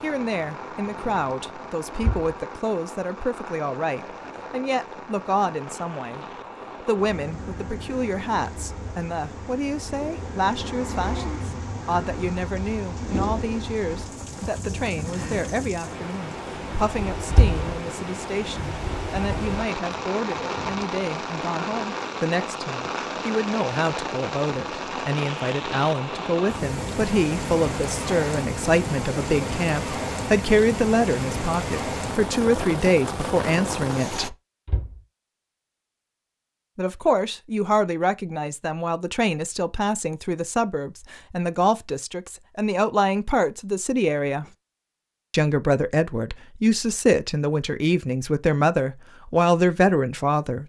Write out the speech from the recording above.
Here and there, in the crowd, those people with the clothes that are perfectly all right, and yet look odd in some way. The women with the peculiar hats, and the, what do you say, last year's fashions? Odd that you never knew, in all these years, that the train was there every afternoon, puffing up steam in the city station, and that you might have boarded it any day and gone home. The next time, he would know how to go about it, and he invited Alan to go with him, but he, full of the stir and excitement of a big camp, had carried the letter in his pocket for 2 or 3 days before answering it. But of course, you hardly recognize them while the train is still passing through the suburbs and the golf districts and the outlying parts of the city area. Younger brother Edward used to sit in the winter evenings with their mother, while their veteran father